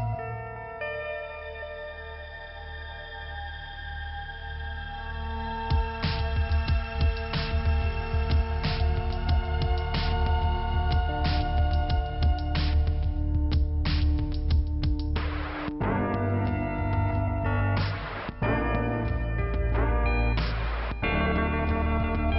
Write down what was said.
(no speech)